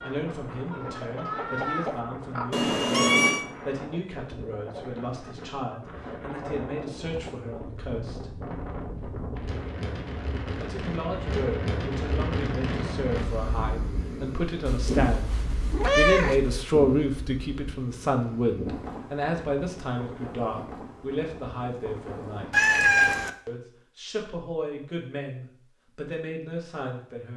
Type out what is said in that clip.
I learned from him, in turn, that he was bound for New York, that he knew Captain Rose, who had lost his child, and that he had made a search for her on the coast. I took a large bird, which had long been meant to serve for a hive, and put it on a stand. We then made a straw roof to keep it from the sun and wind, and as by this time it grew dark, we left the hive there for the night. Ship ahoy, good men! But they made no sign that they heard